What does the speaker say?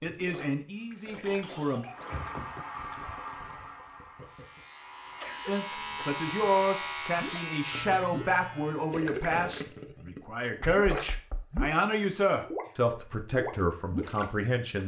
It is an easy thing for a such as yours, casting a shadow backward over your past, require courage. I honor you, sir. To protect her from the comprehension